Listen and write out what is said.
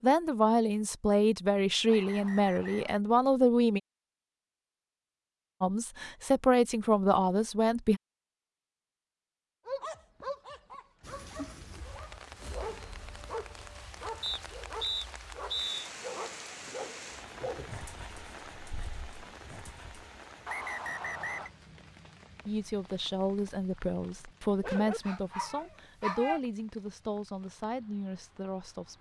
Then the violins played very shrilly and merrily, and one of the women, separating from the others, went behind. Beauty of the shoulders and the pearls. For the commencement of the song, a door leading to the stalls on the side nearest the Rostovs